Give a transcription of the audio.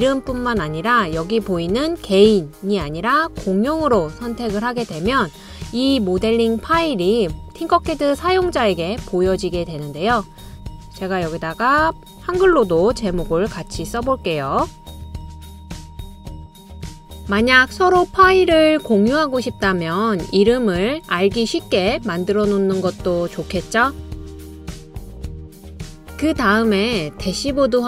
이름뿐만 아니라 여기 보이는 개인이 아니라 공용으로 선택을 하게 되면 이 모델링 파일이 팅커캐드 사용자에게 보여지게 되는데요. 제가 여기다가 한글로도 제목을 같이 써볼게요. 만약 서로 파일을 공유하고 싶다면 이름을 알기 쉽게 만들어 놓는 것도 좋겠죠? 그 다음에 대시보드